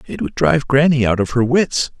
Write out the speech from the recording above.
It would drive Granny out of her wits.